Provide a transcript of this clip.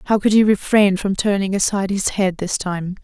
How could he refrain from turning aside his head this time?